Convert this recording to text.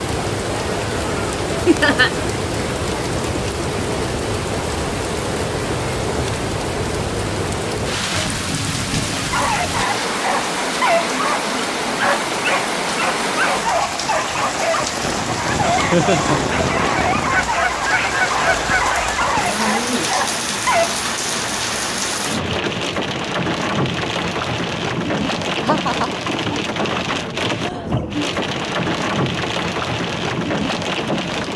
(no speech)